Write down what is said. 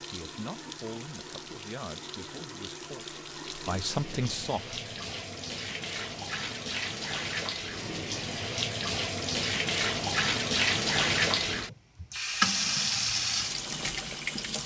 He had not fallen a couple of yards before he was caught by something soft.